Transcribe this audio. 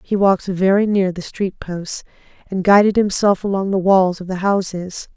He walked very near the street posts and guided himself along the walls of the houses.